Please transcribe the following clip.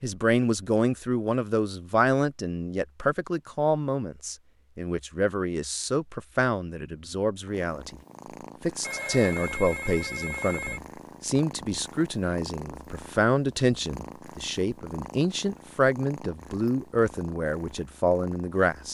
His brain was going through one of those violent and yet perfectly calm moments in which reverie is so profound that it absorbs reality. Fixed 10 or 12 paces in front of him seemed to be scrutinizing with profound attention the shape of an ancient fragment of blue earthenware which had fallen in the grass.